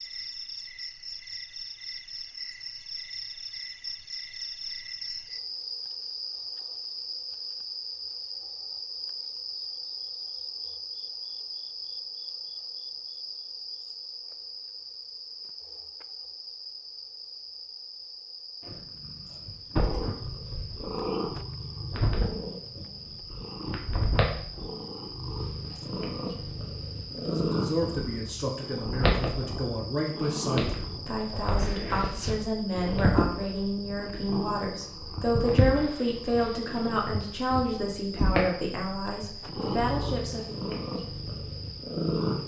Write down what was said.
To be instructed in the miracles which go on right beside you. 5,000 officers and men were operating in European waters. Though the German fleet failed to come out and challenge the sea power of the Allies, the battleships of the